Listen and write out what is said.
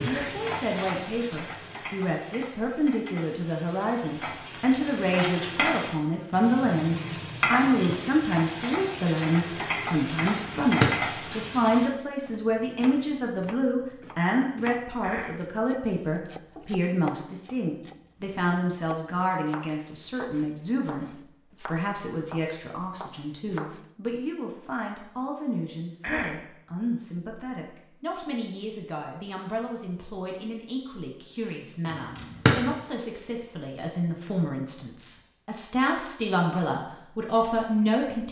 In the case that white paper, erect it perpendicular to the horizon and to the rays which fall upon it from the lens, and move sometimes towards the lens, sometimes from it, to find the places where the images of the blue and red parts of the colored paper appeared most distinct. They found themselves guarding against a certain exuberance. Perhaps it was the extra oxygen too, but you will find all Venusians very unsympathetic. Not many years ago, the umbrella was employed in an equally curious manner, though not so successfully as in the former instance. A stout steel umbrella would offer no